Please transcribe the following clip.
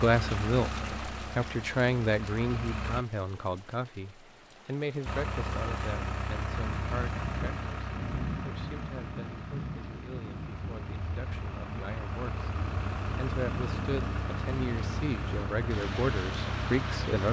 glass of milk, after trying that green-hued compound called coffee, and made his breakfast out of that and some hard crackers, which seemed to have been put into Ilium before the introduction of the iron works, and to have withstood a 10 years' siege of regular boarders, Greeks and